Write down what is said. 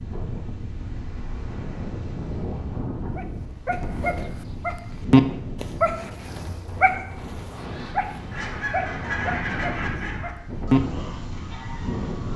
(no speech)